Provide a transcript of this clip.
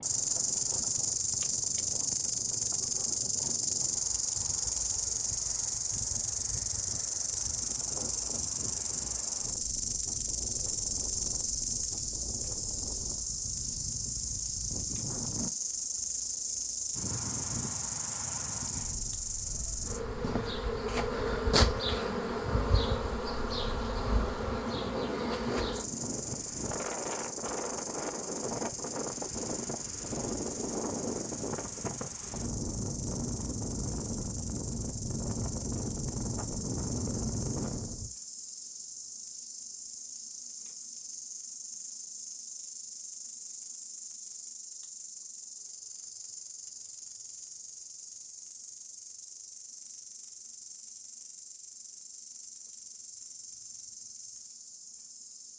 (no speech)